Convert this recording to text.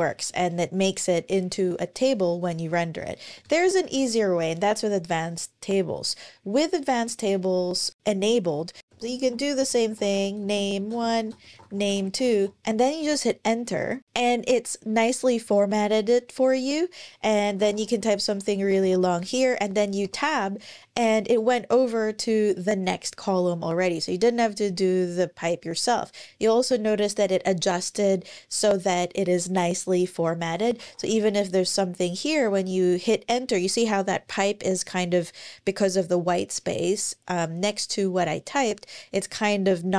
works and it makes it into a table when you render it. There's an easier way, and that's with advanced tables. With advanced tables enabled, you can do the same thing, name 1, name 2, and then you just hit enter and it's nicely formatted it for you. And then you can type something really long here and then you tab and it went over to the next column already. So you didn't have to do the pipe yourself. You also notice that it adjusted so that it is nicely formatted. So even if there's something here, when you hit enter, you see how that pipe is kind of, because of the white space next to what I typed, it's kind of not